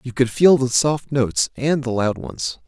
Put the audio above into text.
You could feel the soft notes and the loud ones.